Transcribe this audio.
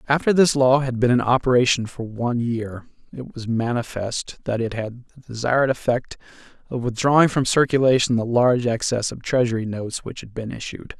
After this law had been in operation for 1 year, it was manifest that it had the desired effect of withdrawing from circulation the large excess of Treasury notes which had been issued.